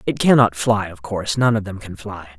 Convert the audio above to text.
It cannot fly, of course. None of them can fly.